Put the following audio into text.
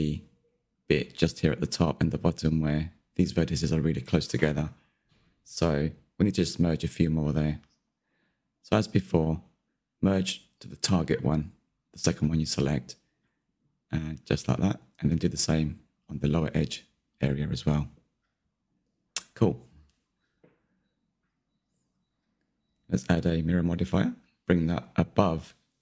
bit just here at the top and the bottom where these vertices are really close together. So we need to just merge a few more there. So as before, merge to the target one, the second one you select, and just like that, and then do the same on the lower edge area as well. Cool. Let's add a mirror modifier, bring that above